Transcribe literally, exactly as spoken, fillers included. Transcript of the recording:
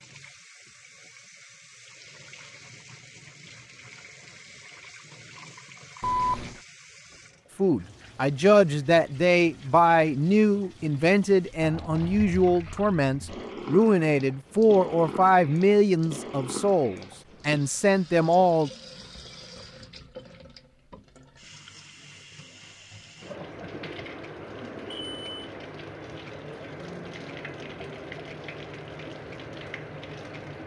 Food. I judge that they, by new, invented, and unusual torments, ruinated four or five millions of souls, and sent them all